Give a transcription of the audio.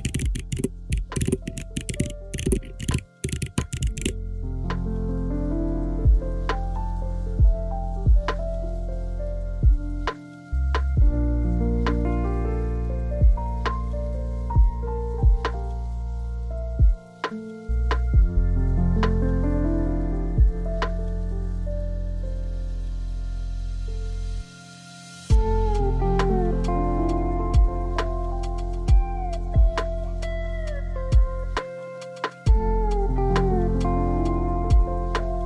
(no speech)